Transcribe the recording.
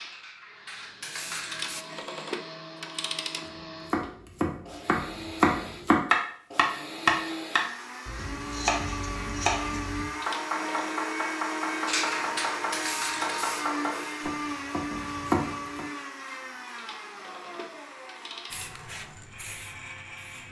(no speech)